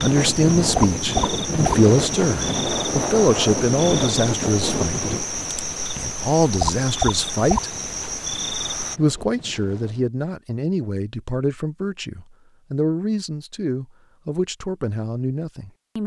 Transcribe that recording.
understand the speech, and feel a stir, the fellowship in all disastrous fight. All disastrous fight? He was quite sure that he had not in any way departed from virtue, and there were reasons, too, of which Torpenhow knew nothing.